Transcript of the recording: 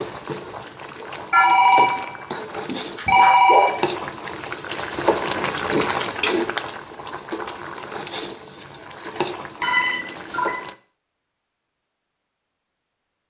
(no speech)